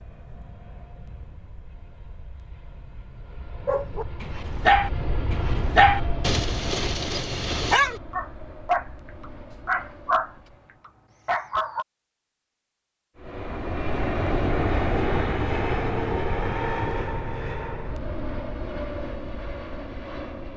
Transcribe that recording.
(no speech)